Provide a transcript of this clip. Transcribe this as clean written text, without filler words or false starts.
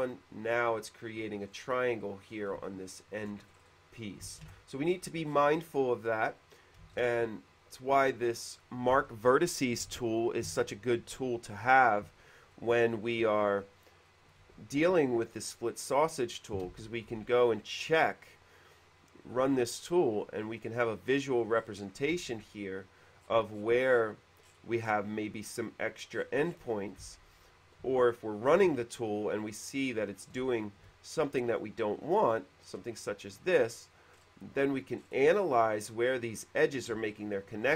Now it's creating a triangle here on this end piece. So we need to be mindful of that, and it's why this Mark Vertices tool is such a good tool to have when we are dealing with the split sausage tool, because we can go and check, run this tool, and we can have a visual representation here of where we have maybe some extra endpoints, or if we're running the tool and we see that it's doing something that we don't want, something such as this, then we can analyze where these edges are making their connection.